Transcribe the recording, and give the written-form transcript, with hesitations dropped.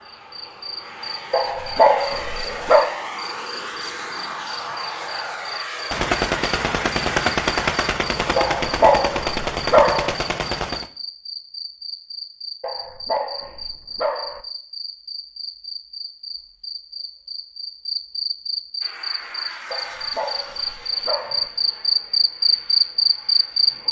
(no speech)